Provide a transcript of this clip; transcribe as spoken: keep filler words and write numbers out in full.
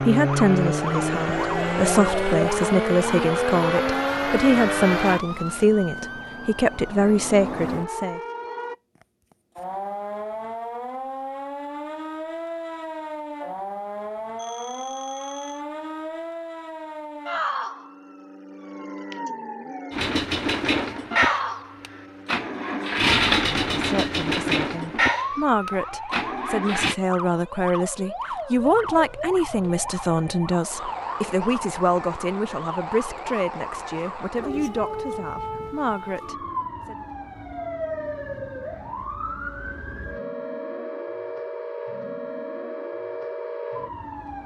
He had tenderness in his heart, a soft place as Nicholas Higgins called it, but he had some pride in concealing it. He kept it very sacred and safe. Margaret, said Missus Hale rather querulously, you won't like anything Mister Thornton does. If the wheat is well got in, we shall have a brisk trade next year, whatever you doctors have. Margaret, said...